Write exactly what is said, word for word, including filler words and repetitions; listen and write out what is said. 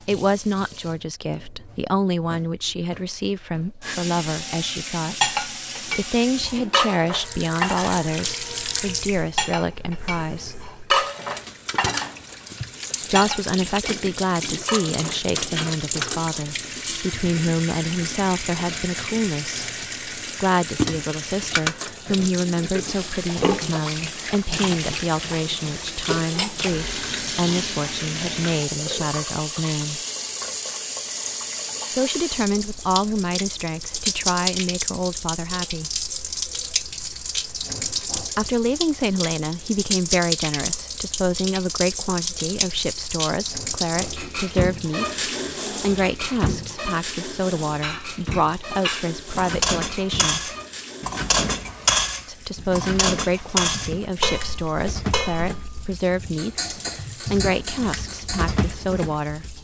It was not George's gift, the only one which she had received from her lover, as she thought. The thing she had cherished beyond all others, her dearest relic and prize. Jos was unaffectedly glad to see and shake the hand of his father, between whom and himself there had been a coolness; glad to see his little sister, whom he remembered so pretty and smiling, and pained at the alteration which time, grief, and misfortune had made in the shattered old man. So she determined with all her might and strength to try and make her old father happy. After leaving Saint Helena he became very generous, disposing of a great quantity of ship's stores, claret, preserved meats, and great casks packed with soda water, brought out for his private delectation. Disposing of a great quantity of ship's stores, claret, preserved meats, and great casks packed with soda water,